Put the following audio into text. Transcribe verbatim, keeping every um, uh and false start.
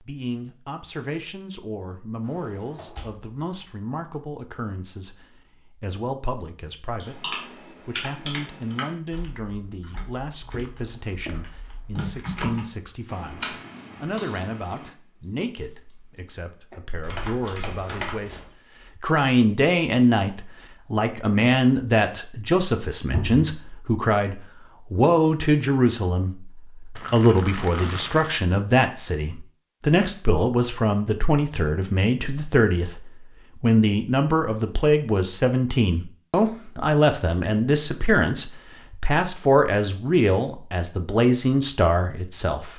being observations or memorials of the most remarkable occurrences, as well public as private, which happened in London during the last Great Visitation in sixteen sixty-five. Another ran about naked, except a pair of drawers about his waist, crying day and night, like a man that Josephus mentions, who cried, "Woe to Jerusalem," a little before the destruction of that city. The next bill was from the twenty-third of May to the thirtieth, when the number of the plague was seventeen. So I left them, and this appearance passed for as real as the blazing star itself.